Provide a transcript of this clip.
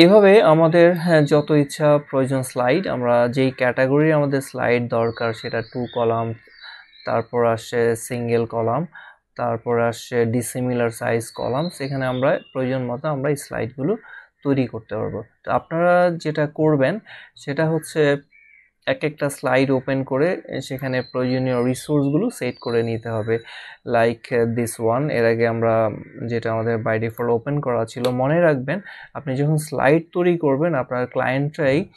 এভাবে আমাদের যত ইচ্ছা প্রয়োজন স্লাইড, আমরা যেই ক্যাটাগরি আমাদের স্লাইড দরকার সেটা 2 কলাম, তারপর আসে সিঙ্গেল কলাম, তারপর আসে ডিসিমিলার সাইজ কলাম, সেখানে আমরা প্রয়োজন মতো আমরা এই স্লাইডগুলো তৈরি করতে পারবো। তো আপনারা যেটা করবেন সেটা হচ্ছে একটা স্লাইড ওপেন করে সেখানে প্রয়োজনীয় রিসোর্সগুলো সেট করে নিতে হবে। লাইক দিস ওয়ান, এর আগে আমরা যেটা আমাদের বাই ডিফল্ট ওপেন করা ছিল। মনে রাখবেন আপনি যখন স্লাইড তৈরি করবেন আপনার ক্লায়েন্টরাই